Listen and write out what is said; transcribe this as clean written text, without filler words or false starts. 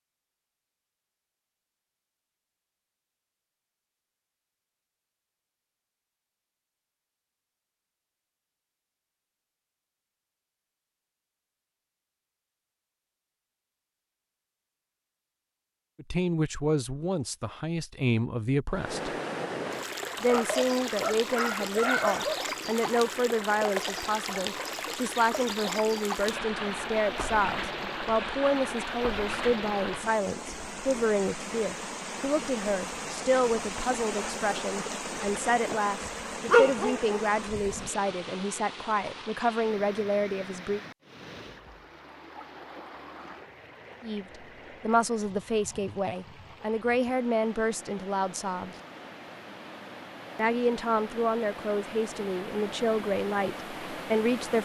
Attain which was once the highest aim of the oppressed. Then, seeing that Regan had ridden off, and that no further violence was possible, she slackened her hold and burst into hysteric sobs, while poor Mrs. Tulliver stood by in silence, quivering with fear. He looked at her, still with a puzzled expression, and said at last, the fit of weeping gradually subsided, and he sat quiet, recovering the regularity of his breathing. Heaved. The muscles of the face gave way, and the gray-haired man burst into loud sobs. Maggie and Tom threw on their clothes hastily in the chill gray light, and reached their